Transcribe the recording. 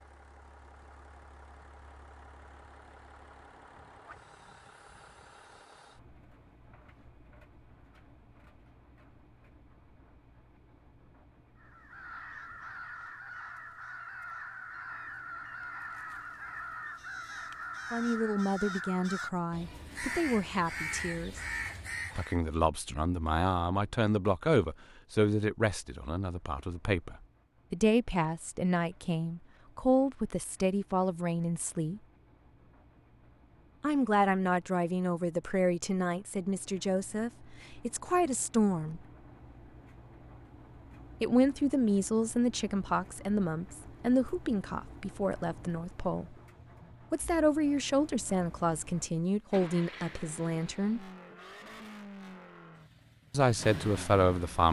Funny little mother began to cry, but they were happy tears. Tucking the lobster under my arm, I turned the block over so that it rested on another part of the paper. The day passed and night came, cold with a steady fall of rain and sleet. "I'm glad I'm not driving over the prairie tonight," said Mr. Joseph. "It's quite a storm." It went through the measles and the chickenpox and the mumps and the whooping cough before it left the North Pole. "What's that over your shoulder?" Santa Claus continued, holding up his lantern. As I said to a fellow of the farm